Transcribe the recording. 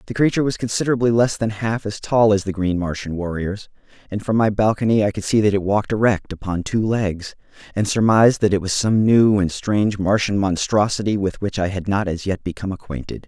The creature was considerably less than half as tall as the green Martian warriors, and from my balcony I could see that it walked erect upon 2 legs, and surmised that it was some new and strange Martian monstrosity with which I had not as yet become acquainted.